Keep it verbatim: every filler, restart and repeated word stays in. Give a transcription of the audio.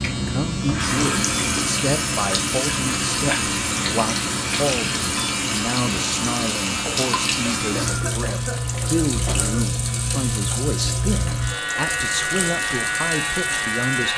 Come into it step by halting step, while halting. Now the snarling, hoarse intake of breath fills the room, finds his voice thin, apt to swing up to a high pitch beyond his